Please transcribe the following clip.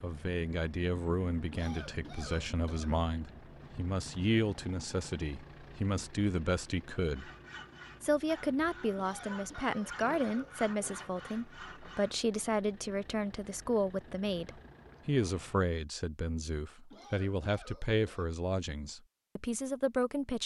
A vague idea of ruin began to take possession of his mind. He must yield to necessity. He must do the best he could. Sylvia could not be lost in Miss Patten's garden, said Mrs. Fulton, but she decided to return to the school with the maid. He is afraid, said Ben Zoof, that he will have to pay for his lodgings. The pieces of the broken pitcher